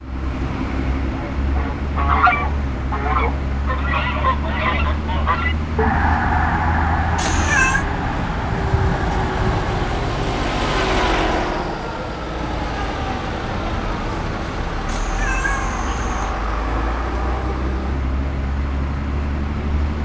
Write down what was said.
(no speech)